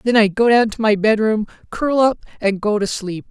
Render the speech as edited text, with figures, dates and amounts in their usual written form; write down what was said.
Then I go down to my bedroom, curl up, and go to sleep.